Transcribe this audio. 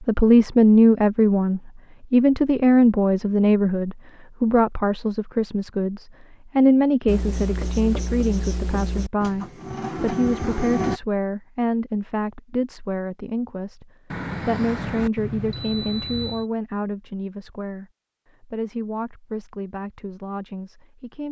The policeman knew everyone, even to the errand boys of the neighborhood, who brought parcels of Christmas goods, and in many cases had exchanged greetings with the passers-by. But he was prepared to swear, and in fact did swear at the inquest, that no stranger either came into or went out of Geneva Square. But as he walked briskly back to his lodgings, he came